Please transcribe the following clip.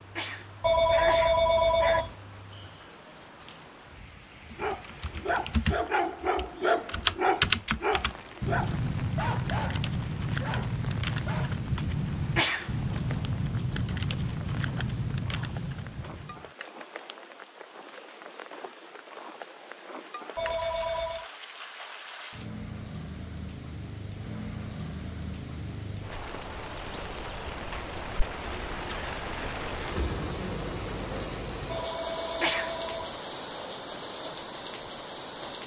(no speech)